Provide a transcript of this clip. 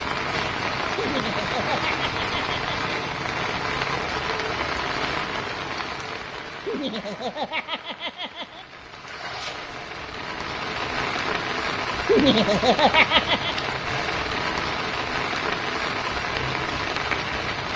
(no speech)